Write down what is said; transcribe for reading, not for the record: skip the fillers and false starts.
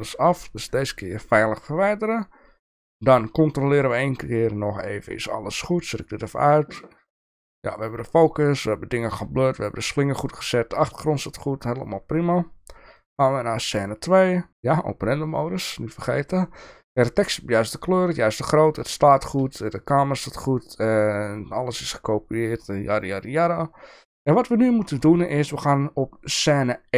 dus af. Dus deze keer veilig verwijderen. Dan controleren we 1 keer nog even, is alles goed? Zet ik dit even uit. Ja, we hebben de focus, we hebben dingen geblurred, we hebben de slinger goed gezet. De achtergrond zit goed, helemaal prima. Gaan we naar scène 2. Ja, op random modus, niet vergeten. Ja, de tekst op de juiste kleur, het juiste grootte, het staat goed, de camera staat goed. Alles is gekopieerd, yada yada yada. En wat we nu moeten doen is, we gaan op scène